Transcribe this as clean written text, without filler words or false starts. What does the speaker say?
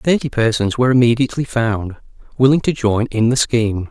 30 persons were immediately found, willing to join in the scheme.